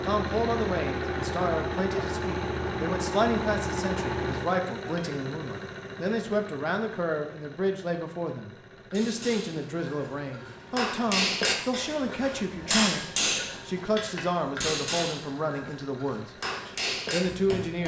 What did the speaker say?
Tom pulled on the reins and the star pointed his feet. They went sliding past the Sentry, his rifle glinting in the moonlight. Then they swept around the curve and the bridge lay before them, indistinct in the drizzle of rain. "Oh, Tom, they'll surely catch you if you're trying." She clutched his arm as though to hold him from running into the woods. Then the two engineers